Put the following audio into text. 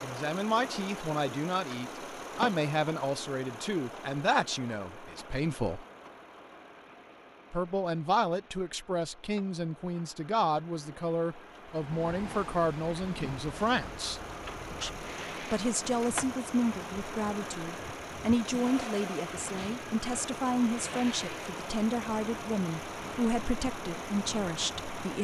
Examine my teeth when I do not eat. I may have an ulcerated tooth, and that, you know, is painful. Purple and violet, to express kings and queens to God, was the color of mourning for cardinals and kings of France. But his jealousy was mingled with gratitude, and he joined Lady Ethesley in testifying his friendship for the tender-hearted woman who had protected and cherished the